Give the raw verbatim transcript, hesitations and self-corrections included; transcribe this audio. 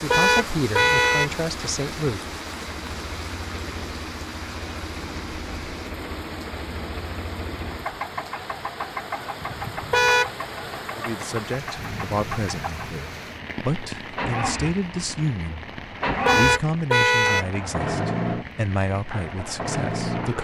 The Apostle Peter, in contrast to Saint Luke, will be the subject of our present narrative. But in a state of disunion, these combinations might exist, and might operate with success. The